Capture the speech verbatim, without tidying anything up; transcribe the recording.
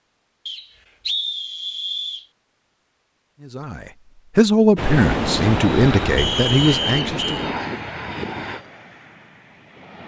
His eye. His whole appearance seemed to indicate that he was anxious to